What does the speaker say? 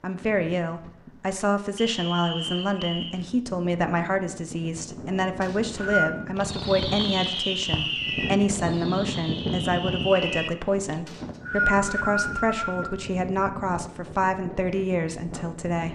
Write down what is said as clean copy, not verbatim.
I'm very ill. I saw a physician while I was in London, and he told me that my heart is diseased, and that if I wish to live, I must avoid any agitation, any sudden emotion, as I would avoid a deadly poison. I passed across the threshold which he had not crossed for 35 years until today.